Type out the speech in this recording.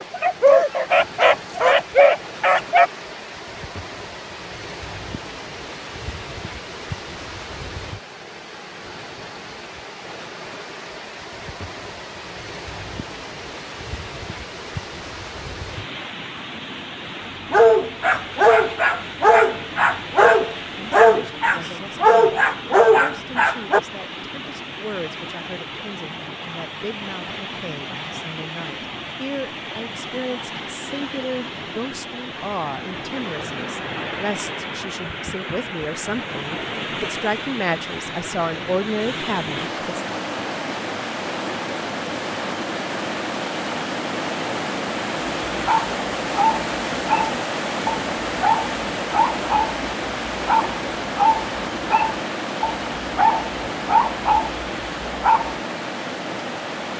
Words which I heard at Kensington in that big mountain cave on Sunday night. Here I experienced singular, ghostly awe and timorousness, lest she should sink with me or something. With striking matches, I saw an ordinary cabinet.